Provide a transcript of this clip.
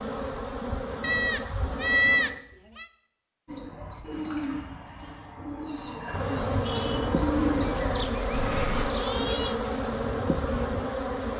(no speech)